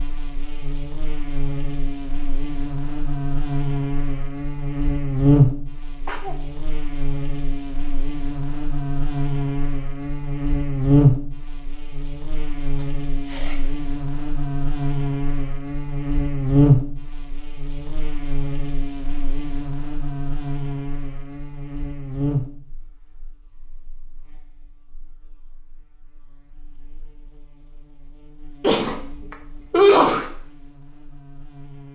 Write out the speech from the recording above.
(no speech)